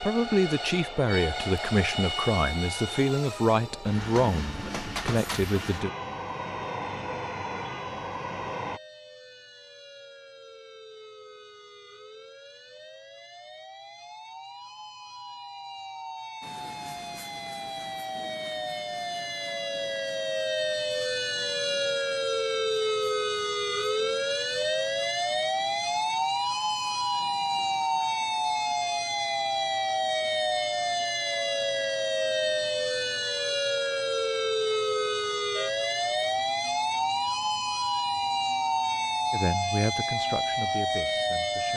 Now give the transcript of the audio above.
Probably the chief barrier to the commission of crime is the feeling of right and wrong, connected with the Then we have the construction of the abyss and the